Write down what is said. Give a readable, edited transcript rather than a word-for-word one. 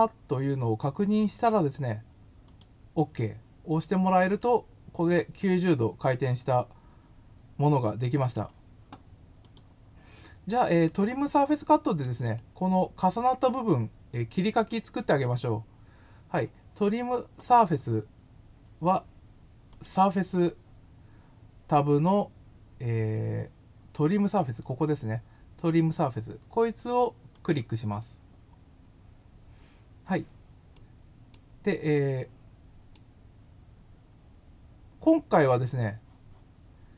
というのを確認したらですね、OK を押してもらえると、これ90度回転したものができました。じゃあ、トリムサーフェスカットでですね、この重なった部分、切り欠き作ってあげましょう。はい、トリムサーフェスはサーフェスタブの、トリムサーフェス、ここですね。トリムサーフェス、こいつをクリックします。はい。で、今回はですね、